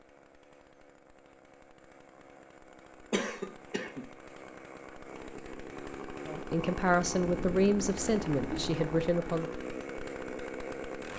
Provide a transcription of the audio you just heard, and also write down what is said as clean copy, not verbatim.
in comparison with the reams of sentiment she had written upon